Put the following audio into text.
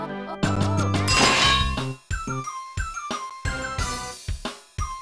(no speech)